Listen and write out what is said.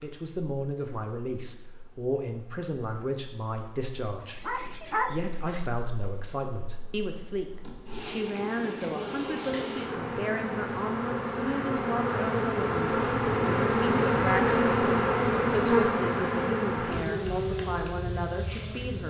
It was the morning of my release, or in prison language, my discharge. Yet I felt no excitement. She was fleet. She ran as though 100 little feet, bearing her onward smooth as water over the lawn. The sweeps of grass and so swiftly did the human hair multiply one another to speed her